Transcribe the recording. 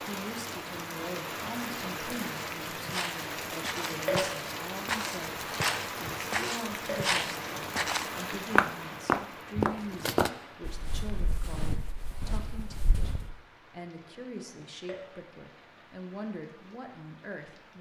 He used to turn away almost continuously from smiling as she would listen to all he said, and steal on pleasure and begin on that soft dreamy music which the children called talking tinge, and the curiously shaped brickwork, and wondered what on earth